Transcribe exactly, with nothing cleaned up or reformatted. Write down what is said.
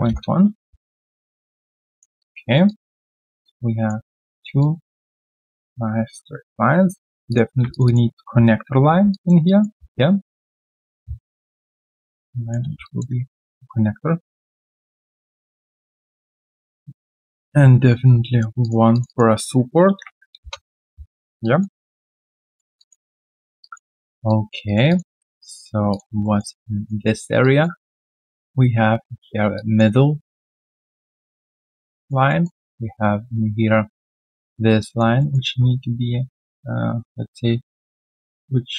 point one. Okay, we have two nice straight lines. Definitely we need connector line in here. Yeah, and then it will be a connector, and definitely one for a support. Yeah. Okay, so what's in this area? We have here a middle line. We have in here this line, which need to be, uh, let's say, which